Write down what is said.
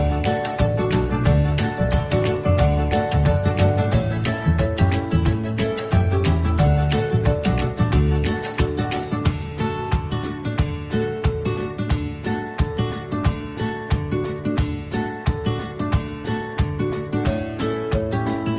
(no speech)